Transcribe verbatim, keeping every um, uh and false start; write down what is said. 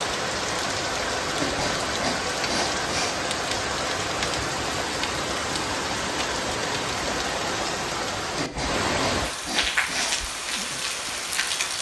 (no speech)